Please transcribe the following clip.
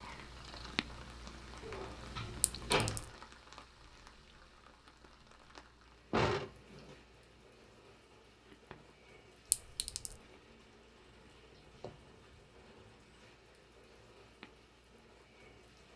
(no speech)